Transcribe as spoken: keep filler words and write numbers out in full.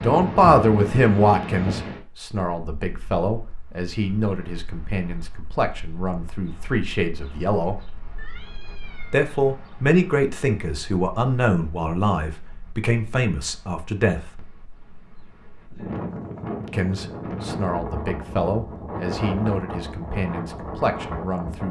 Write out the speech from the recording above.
"Don't bother with him, Watkins," snarled the big fellow, as he noted his companion's complexion run through three shades of yellow. Therefore, many great thinkers who were unknown while alive became famous after death. "Watkins," snarled the big fellow, as he noted his companion's complexion run through